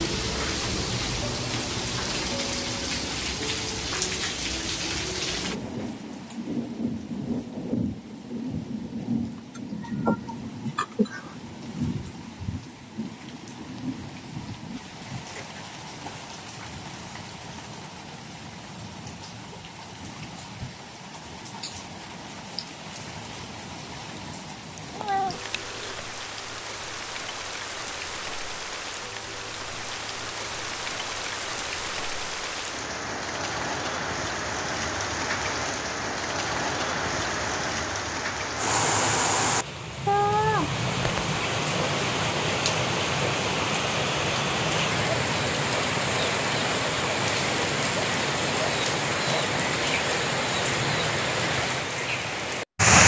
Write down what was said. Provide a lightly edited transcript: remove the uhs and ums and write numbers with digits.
(no speech)